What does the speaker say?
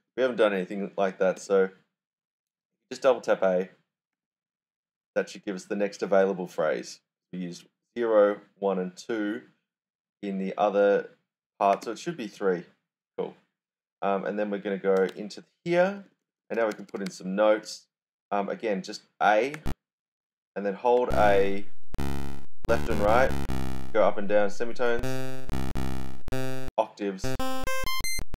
We haven't done anything like that, so just double tap A. That should give us the next available phrase. We used 0, 1, and 2 in the other part, so it should be 3. Cool. And then we're going to go into here, and now we can put in some notes. Again, just A, and then hold A, left and right, go up and down semitones, octaves,